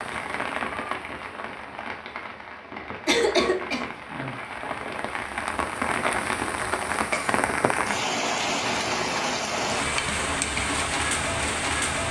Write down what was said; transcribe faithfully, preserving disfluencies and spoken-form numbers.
(no speech)